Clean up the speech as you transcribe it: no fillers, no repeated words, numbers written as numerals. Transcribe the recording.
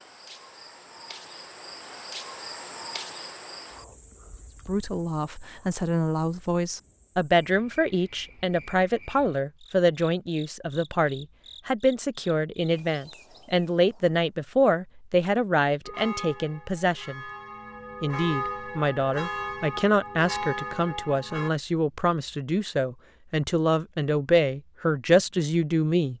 Brutal laugh and said in a loud voice, "A bedroom for each and a private parlor for the joint use of the party had been secured in advance, and late the night before they had arrived and taken possession." "Indeed, my daughter, I cannot ask her to come to us unless you will promise to do so, and to love and obey her just as you do me."